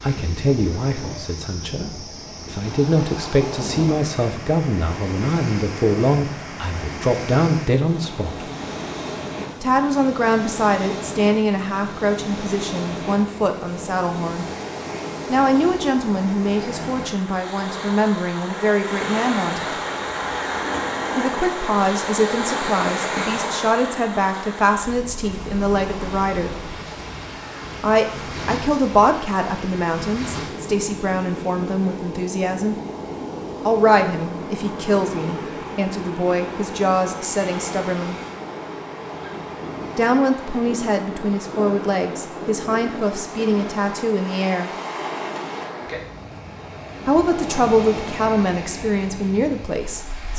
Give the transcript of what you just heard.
"I can tell you, Rifle," said Sancho, "if I did not expect to see myself governor of an island before long, I would drop down dead on the spot." Tad was on the ground beside it, standing in a half-crouching position with one foot on the saddle horn. Now I knew a gentleman who made his fortune by once remembering what a very great man wanted. With a quick pause, as if in surprise, the beast shot its head back to fasten its teeth in the leg of the rider. I killed a bobcat up in the mountains," Stacy Brown informed them with enthusiasm. "I'll ride him if he kills me," answered the boy, his jaws setting stubbornly. Down went the pony's head between his forward legs, his hind hoofs beating a tattoo in the air. "How about the trouble that the cattlemen experience when near the place?"